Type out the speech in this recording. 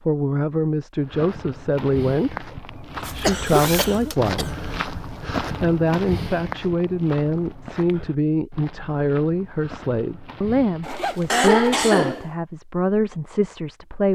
For wherever Mr. Joseph Sedley went, she traveled likewise, and that infatuated man seemed to be entirely her slave. Lamb was very glad to have his brothers and sisters to play